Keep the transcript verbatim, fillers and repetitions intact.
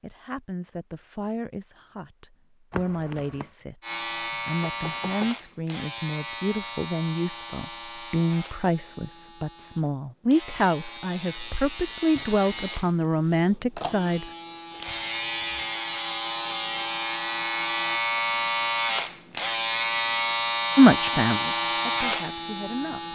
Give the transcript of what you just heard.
It happens that the fire is hot where my lady sits, and that the hand screen is more beautiful than useful, being priceless but small. Bleak House, I have purposely dwelt upon the romantic side too much family, but perhaps you had enough.